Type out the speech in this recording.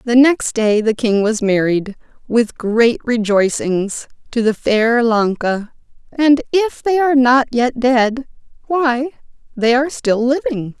The next day the king was married, with great rejoicings, to the fair Lanka, and if they are not yet dead, why, they are still living.